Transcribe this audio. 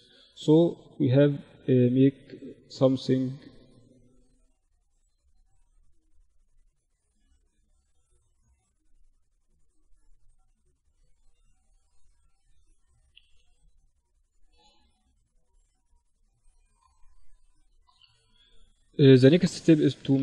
So we have make something the next step is to